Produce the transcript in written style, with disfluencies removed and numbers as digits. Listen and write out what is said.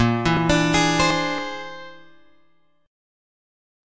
(no speech)